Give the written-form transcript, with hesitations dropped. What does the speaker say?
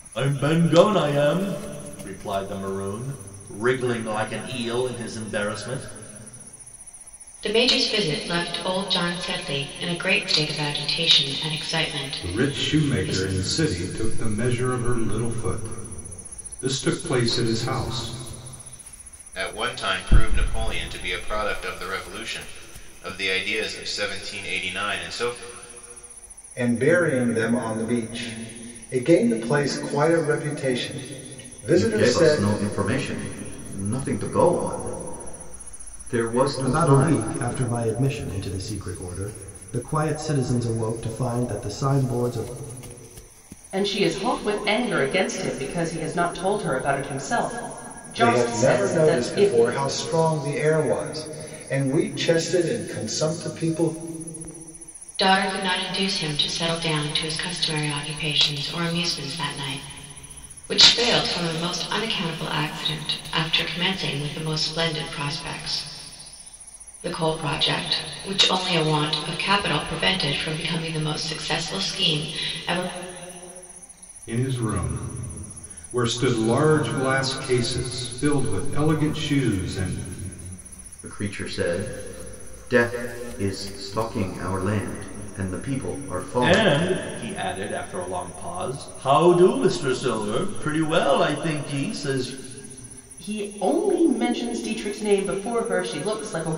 "I've been gone, I am," replied the Maroon, wriggling like an eel in his embarrassment. The Major's visit left old John Sedley in a great state of agitation and excitement. The rich shoemaker in the city took the measure of her little foot. This took place at his house. At one time proved Napoleon to be a product of the Revolution, of the ideas of 1789 and so forth. And burying them on the beach. It gained the place quite a reputation. Visitors said... He gave us no information, nothing to go on. There was no About a week after my admission into the secret order, the quiet citizens awoke to find that the signboards of... And she is hot with anger against him because he has not told her about it himself. They had never noticed before how strong the air was, and wheat-chested and consumptive people... Daughter could not induce him to settle down to his customary occupations or amusements that night, which failed from a most unaccountable accident after commencing with the most splendid prospects. The coal project, which only a want of capital prevented from becoming the most successful scheme ever... In his room, where stood large glass cases filled with elegant shoes and... The creature said, "Death is stalking our land, and the people are falling." And, he added after a long pause, "How do, Mr. Silver? Pretty well, I think he says..." He only mentions Dietrich's name before her. She looks like a